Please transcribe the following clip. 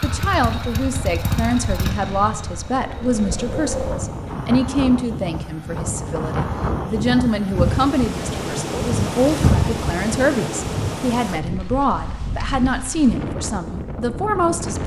The child for whose sake Clarence Hervey had lost his bet was Mr. Percival's, and he came to thank him for his civility. The gentleman who accompanied Mr. Percival was an old friend of Clarence Hervey's. He had met him abroad, but had not seen him for some years. The foremost